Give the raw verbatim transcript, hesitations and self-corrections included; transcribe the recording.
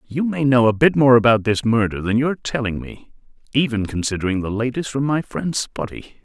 You may know a bit more about this murder than you're telling me, even considering the latest from my friend Spotty.